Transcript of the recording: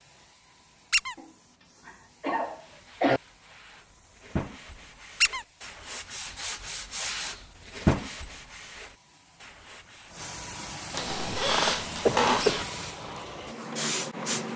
(no speech)